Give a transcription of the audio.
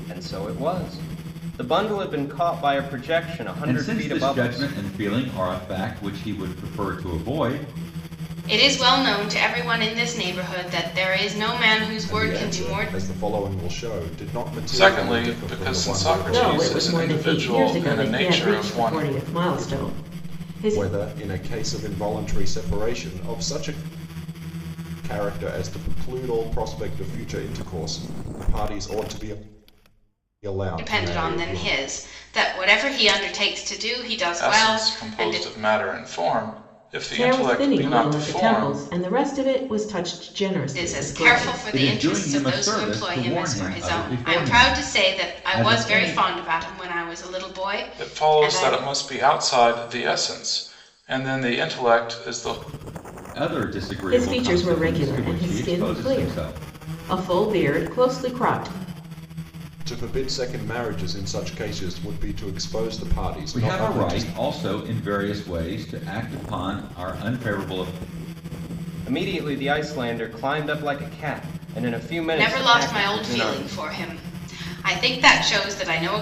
And so it was. The bundle had been caught by a projection 100 feet above us. And since this judgment and feeling are a fact which he would prefer to avoid, it is well known to everyone in this neighborhood that there is no man whose word can do more. As the following will show, did not materially. Secondly, because since Socrates is an individual in the nature of one. 40th milestone. Whether, in a case of involuntary separation of such a character as to preclude all prospect of future intercourse, the parties ought to be allowed. Depended on than his, that whatever he undertakes to do, he does well. Essence composed of matter and form. If the intellect be not deformed, and the rest of it was touched generously. Is as careful for the interests of those who employ him as for his own. I am proud to say that I was very fond of Adam when I was a little boy. It follows that it must be outside the essence, and then the intellect is the other disagreeable. His features were regular and his skin clear. A full beard, closely cropped. To forbid second marriages in such cases would be to expose the parties. We have a right also in various ways to act upon our unfavorable. Immediately the Icelander climbed up like a cat, and in a few minutes never lost my old feeling for him. I think that shows that I know